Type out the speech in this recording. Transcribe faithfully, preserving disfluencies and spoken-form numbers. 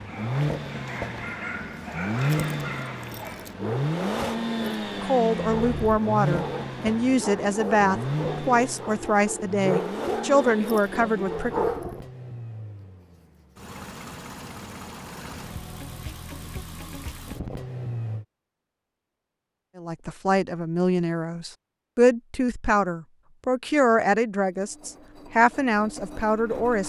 Cold or lukewarm water, and use it as a bath twice or thrice a day. Children who are covered with prickles. Like the flight of a million arrows. Good tooth powder. Procure at a druggist's half an ounce of powdered orris